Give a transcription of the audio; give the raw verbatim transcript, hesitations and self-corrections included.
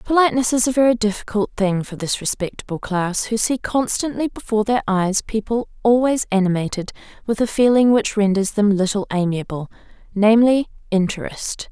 Politeness is a very difficult thing for this respectable class, who see constantly before their eyes people always animated with a feeling which renders them little amiable, namely interest.